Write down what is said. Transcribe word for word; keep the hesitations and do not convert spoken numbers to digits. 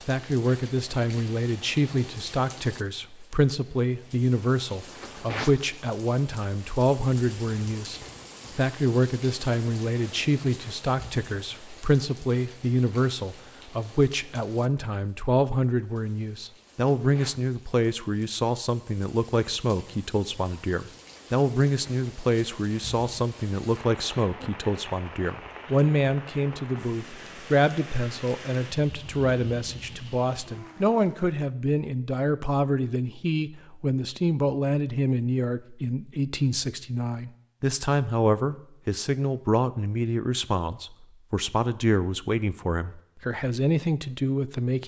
Factory work at this time related chiefly to stock tickers, principally the Universal, of which at one time twelve hundred were in use. Factory work at this time related chiefly to stock tickers, principally the Universal, of which at one time twelve hundred were in use. That will bring us near the place where you saw something that looked like smoke, he told Spotted Deer. That will bring us near the place where you saw something that looked like smoke, he told Spotted Deer. One man came to the booth, grabbed a pencil, and attempted to write a message to Boston. No one could have been in dire poverty than he when the steamboat landed him in New York in eighteen sixty-nine. This time, however, his signal brought an immediate response, for Spotted Deer was waiting for him. Has anything to do with the making